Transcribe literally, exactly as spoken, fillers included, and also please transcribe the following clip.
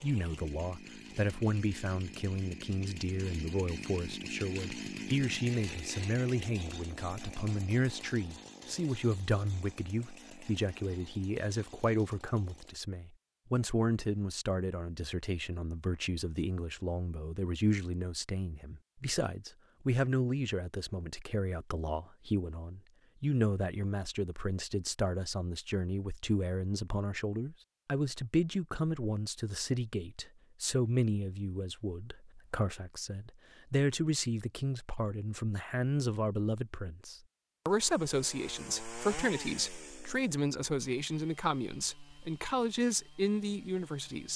You know the law, that if one be found killing the king's deer in the royal forest of Sherwood, he or she may be summarily hanged when caught upon the nearest tree. See what you have done, wicked youth, ejaculated he, as if quite overcome with dismay. Once Warrenton was started on a dissertation on the virtues of the English longbow, there was usually no staying him. Besides, we have no leisure at this moment to carry out the law, he went on. You know that your master the prince did start us on this journey with two errands upon our shoulders. I was to bid you come at once to the city gate, so many of you as would, Carfax said, there to receive the king's pardon from the hands of our beloved prince. There were sub-associations, fraternities, tradesmen's associations in the communes, and colleges in the universities.